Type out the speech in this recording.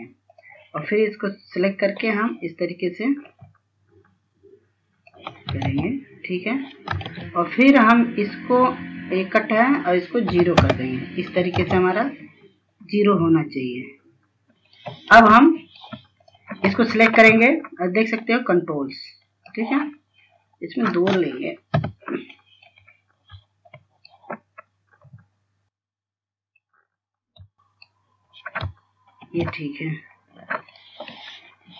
और फिर इसको सिलेक्ट करके हम इस तरीके से करेंगे, ठीक है। और फिर हम इसको एक कट है और इसको 0 कर देंगे। इस तरीके से हमारा 0 होना चाहिए। अब हम इसको सिलेक्ट करेंगे और देख सकते हो कंट्रोल्स, ठीक है। इसमें 2 लेंगे, ये ठीक है।